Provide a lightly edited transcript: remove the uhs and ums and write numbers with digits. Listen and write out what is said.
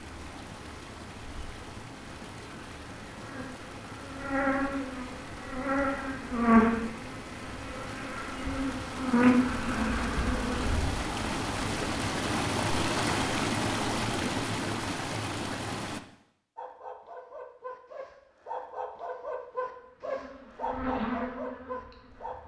(no speech)